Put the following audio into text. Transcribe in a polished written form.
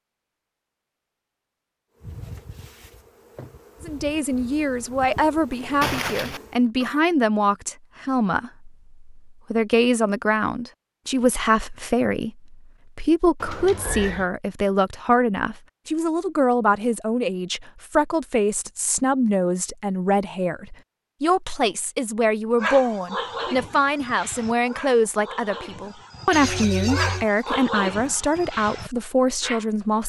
Days and years will I ever be happy here. And behind them walked Helma, with her gaze on the ground. She was half fairy. People could see her if they looked hard enough. She was a little girl about his own age, freckled-faced, snub-nosed, and red-haired. Your place is where you were born, in a fine house and wearing clothes like other people. One afternoon, Eric and Ivra started out for the Forest Children's Moss